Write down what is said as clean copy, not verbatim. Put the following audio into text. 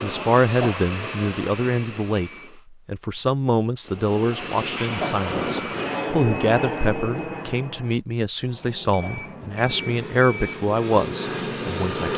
It was far ahead of them near the other end of the lake, and for some moments the Delawares watched it in silence. The people who gathered pepper came to meet me as soon as they saw me, and asked me in Arabic who I was, and whence I came.